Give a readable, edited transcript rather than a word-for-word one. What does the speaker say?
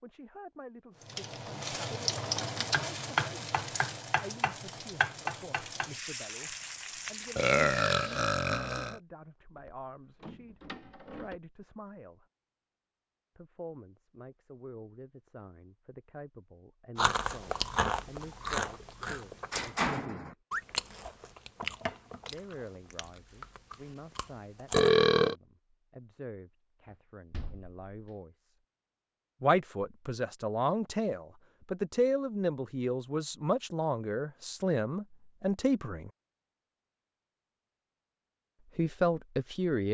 When she heard my little stick, I leave for tears, of course, Mr. Bellew. And when I her down to my arms, she'd tried to smile. Performance makes a world of its own for the capable and the strong, and this world still is. They're early risers. We must say that for them, observed Catherine in a low voice. Whitefoot possessed a long tail, but the tail of Nimbleheels was much longer, slim, and tapering. Who felt a fury